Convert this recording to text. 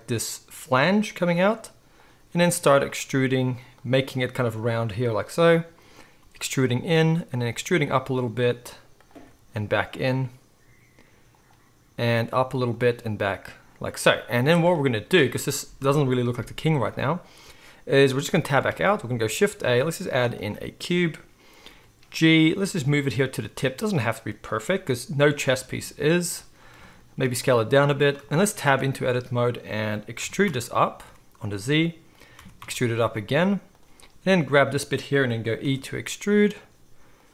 this flange coming out, and then start extruding, making it kind of round here like so, extruding in and then extruding up a little bit and back in and up a little bit and back like so. And then what we're going to do, because this doesn't really look like the king right now, is we're just going to tab back out. We're going to go Shift A. Let's just add in a cube. G, let's just move it here to the tip. Doesn't have to be perfect because no chess piece is. Maybe scale it down a bit. And let's tab into edit mode and extrude this up on the Z. Extrude it up again. And then grab this bit here and then go E to extrude.